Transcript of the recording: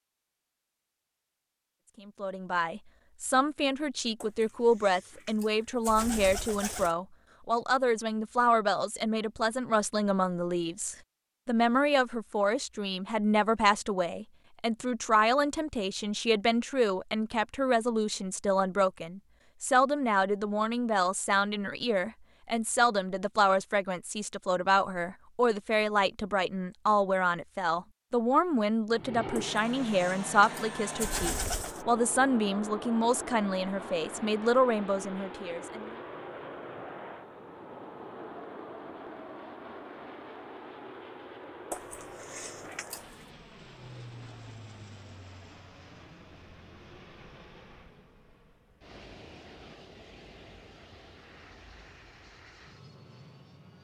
Came floating by. Some fanned her cheek with their cool breath and waved her long hair to and fro, while others rang the flower bells and made a pleasant rustling among the leaves. The memory of her forest dream had never passed away, and through trial and temptation she had been true and kept her resolution still unbroken. Seldom now did the warning bells sound in her ear, and seldom did the flower's fragrance cease to float about her, or the fairy light to brighten all whereon it fell. The warm wind lifted up her shining hair and softly kissed her cheek, while the sunbeams, looking most kindly in her face, made little rainbows in her tears.